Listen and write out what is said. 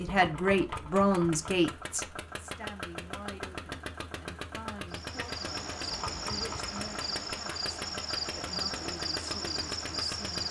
It had great bronze gates, standing wide open, and fine courtyards in which the merchant passed, but not all the souls could see.